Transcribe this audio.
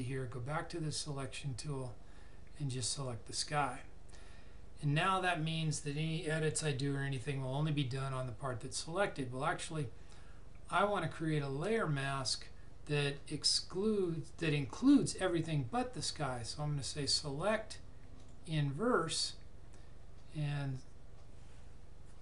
Here, go back to the selection tool and just select the sky. And now that means that any edits I do or anything will only be done on the part that's selected. Well, actually, I want to create a layer mask that includes everything but the sky. So I'm going to say select inverse and